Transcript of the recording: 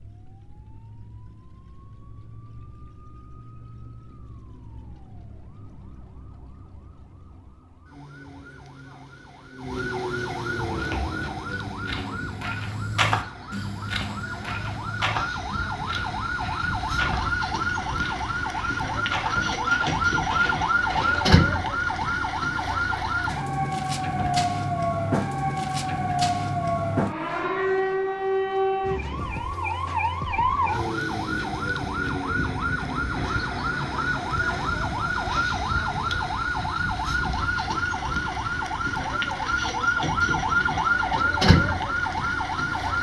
(no speech)